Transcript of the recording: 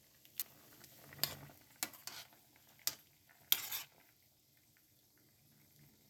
(no speech)